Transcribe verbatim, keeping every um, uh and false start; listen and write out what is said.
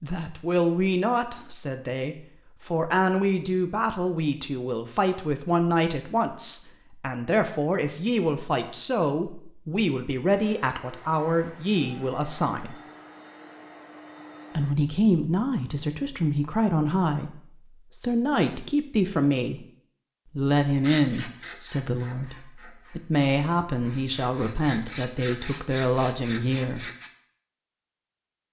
"That will we not," said they, "for an we do battle, we two will fight with one knight at once, and therefore if ye will fight so, we will be ready at what hour ye will assign." And when he came nigh to Sir Tristram, he cried on high, "Sir Knight, keep thee from me." "Let him in," said the Lord. "It may happen he shall repent that they took their lodging here."